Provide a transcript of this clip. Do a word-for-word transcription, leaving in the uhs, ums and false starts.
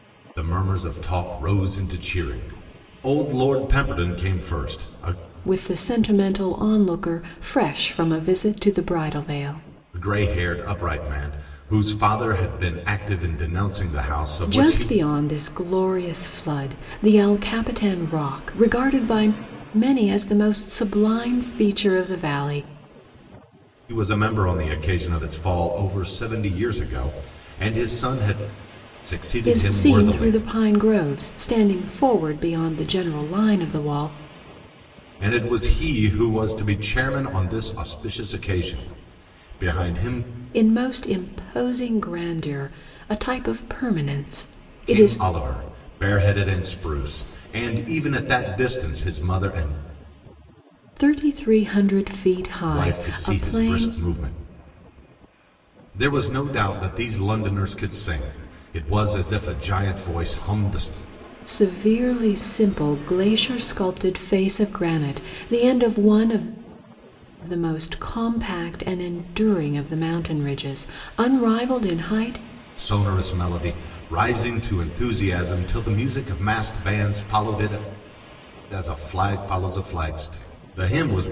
The murmurs of talk rose into cheering. Old Lord Pemberton came first, a, with the sentimental onlooker fresh from a visit to the Bridal Veil. A gray-haired, upright man, whose father had been active in denouncing the house of Just which he... beyond this glorious flood, the El Capitan Rock, regarded by many as the most sublime feature of the valley. He was a member on the occasion of its fall over seventy years ago, and his son had succeeded him seen worthily. Through the pine groves, standing forward beyond the general line of the wall. And it was he who was to be chairman on this auspicious occasion. Behind him, in most imposing grandeur, a type of permanence, it is Oliver, bareheaded and spruce, and even at that distance his mother and thirty-three hundred feet high, wife could see his brisk movement. There was no doubt that these Londoners could sing. It was as if a giant voice hummed the severely simple, glacier-sculpted face of granite, the end of one of the most compact and enduring of the mountain ridges, unrivaled in height, sonorous melody, rising to enthusiasm till the music of massed bands followed it as a flag follows a flagstick. The hymn was